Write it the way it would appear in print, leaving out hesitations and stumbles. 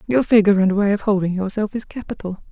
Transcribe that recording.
Your figure and way of holding yourself is capital.